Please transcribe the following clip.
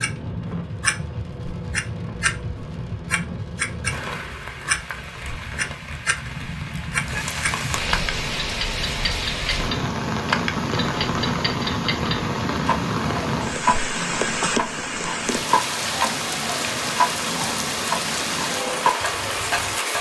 (no speech)